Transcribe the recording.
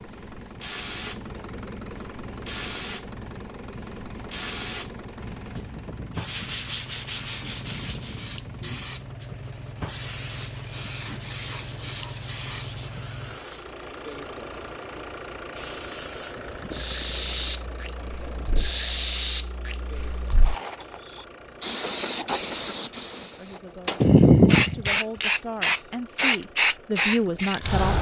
To behold the stars and see the view was not cut off